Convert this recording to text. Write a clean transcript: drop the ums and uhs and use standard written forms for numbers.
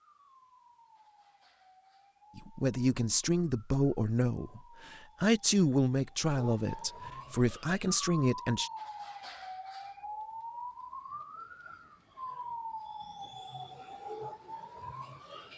whether you can string the bow or no. I too will make trial of it, for if I can string it and